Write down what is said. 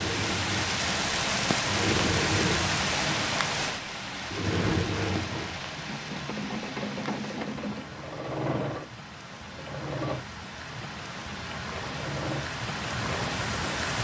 (no speech)